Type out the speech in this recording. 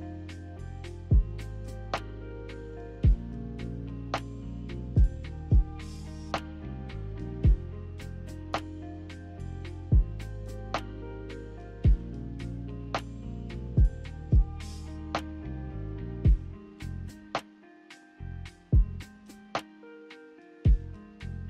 (no speech)